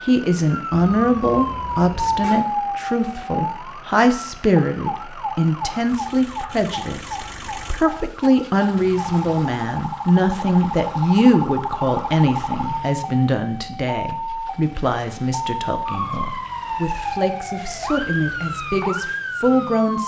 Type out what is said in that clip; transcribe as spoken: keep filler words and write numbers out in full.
He is an honorable, obstinate, truthful, high-spirited, intensely prejudiced, perfectly unreasonable man. Nothing that you would call anything has been done today, replies Mister Tulkinghorn, with flakes of soot in it as big as full-grown